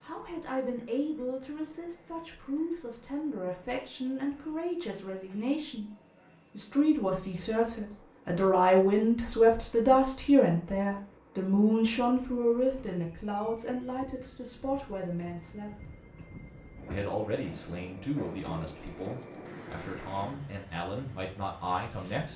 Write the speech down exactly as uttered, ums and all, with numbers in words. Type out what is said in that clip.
How had I been able to resist such proofs of tender affection and courageous resignation? The street was deserted, a dry wind swept the dust here and there, the moon shone through a rift in the clouds and lighted the spot where the man slept. I had already slain two of the honest people. After Tom and Allan, might not I come next?